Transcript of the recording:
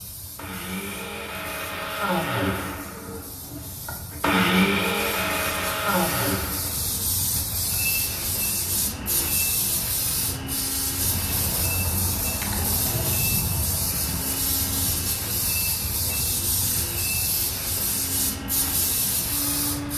(no speech)